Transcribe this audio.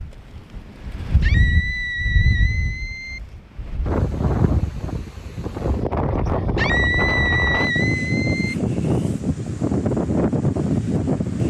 (no speech)